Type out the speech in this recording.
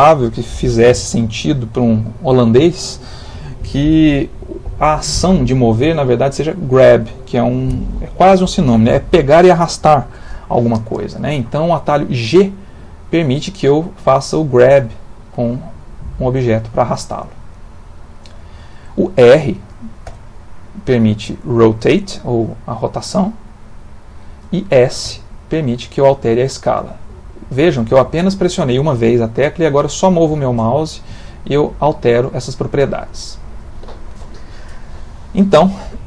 que fizesse sentido para um holandês que a ação de mover, na verdade, seja grab, que é quase um sinônimo, né? É pegar e arrastar alguma coisa, né? Então o atalho G permite que eu faça o grab com um objeto para arrastá-lo. O R permite rotate, ou a rotação, e S permite que eu altere a escala. Vejam que eu apenas pressionei uma vez a tecla e agora só movo o meu mouse e eu altero essas propriedades. Então,